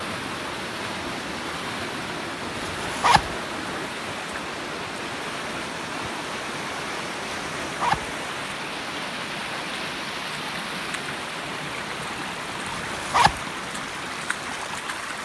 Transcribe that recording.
(no speech)